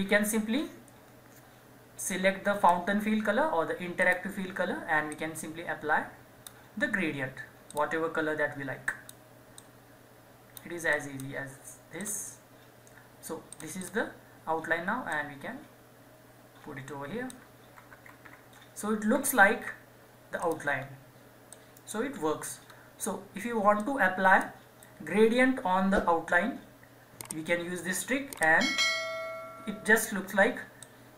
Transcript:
we can simply select the fountain fill color or the interactive fill color, and we can simply apply the gradient, whatever color that we like. It is as easy as this. So this is the outline now, and we can put it over here. So it looks like the outline. So it works. So if you want to apply gradient on the outline, we can use this trick, and it just looks like